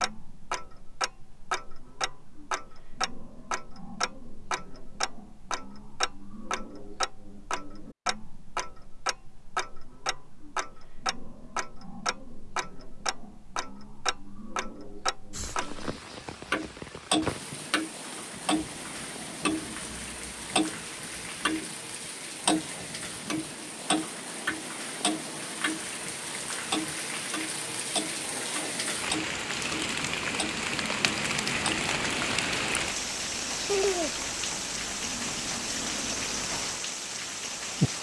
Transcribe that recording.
(no speech)